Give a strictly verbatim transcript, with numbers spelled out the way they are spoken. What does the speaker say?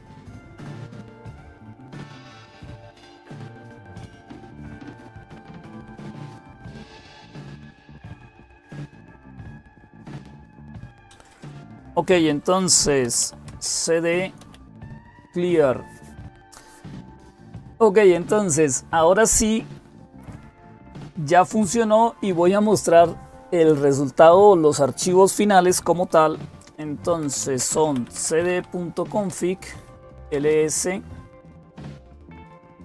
Ok, entonces cd clear. Ok, entonces ahora sí ya funcionó y voy a mostrar el resultado, los archivos finales como tal. Entonces son cd.config ls